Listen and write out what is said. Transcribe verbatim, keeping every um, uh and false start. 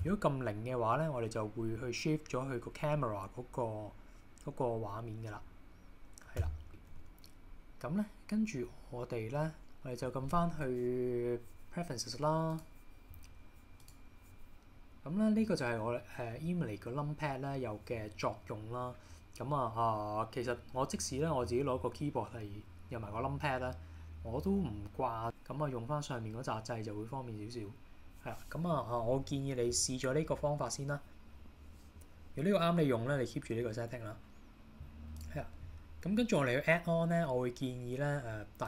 如果咁靈嘅話咧，我哋就會去 shift 咗去個 camera 嗰個嗰個畫面嘅啦，係啦。咁咧，跟住我哋咧，我哋就撳翻去 preferences 啦。咁咧，呢個就係我誒 Emily 個 numpad 咧有嘅作用啦。咁啊啊，其實我即使咧我自己攞個 keyboard 嚟入埋個 numpad 咧，我都唔慣。咁啊，用翻上面嗰紮掣就會方便少少。係啦，咁啊啊，我建議你試咗呢個方法先啦。如果呢個啱你用咧，你 keep 住呢個 setting 啦。係啊，咁跟住我嚟去 add on 咧，我會建議咧誒、呃、大